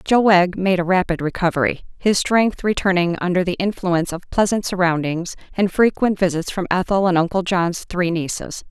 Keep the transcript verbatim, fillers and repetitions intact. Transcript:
Joeg made a rapid recovery, his strength returning under the influence of pleasant surroundings and frequent visits from Ethel and Uncle John's three nieces.